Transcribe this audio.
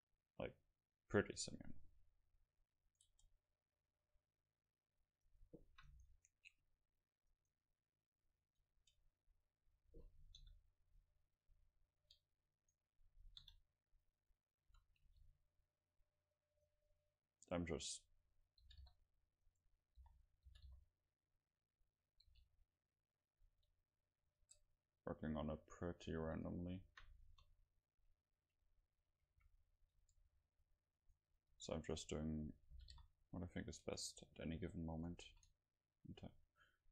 like pretty soon. I'm just working on it pretty randomly. So I'm just doing what I think is best at any given moment in time.